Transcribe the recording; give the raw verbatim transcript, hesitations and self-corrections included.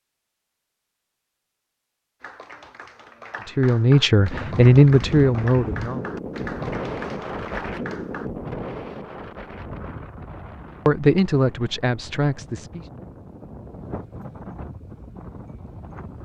Material nature and an immaterial mode of knowledge. Or the intellect which abstracts the species.